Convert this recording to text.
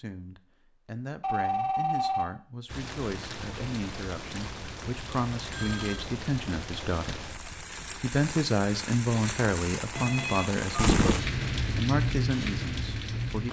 consumed, and that Bray, in his heart, was rejoiced at any interruption which promised to engage the attention of his daughter. He bent his eyes involuntarily upon the father as he spoke, and marked his uneasiness, for he